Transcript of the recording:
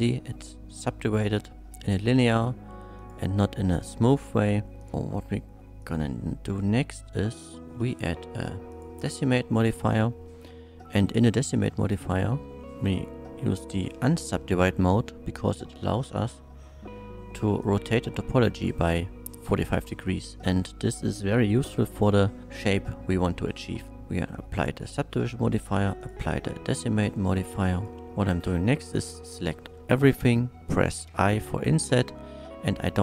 See, it's subdivided in a linear and not in a smooth way. What we're gonna do next is we add a decimate modifier, and in a decimate modifier we use the unsubdivide mode because it allows us to rotate the topology by 45 degrees, and this is very useful for the shape we want to achieve. We apply the subdivision modifier, apply the decimate modifier. What I'm doing next is select everything, press I for inset, and I don't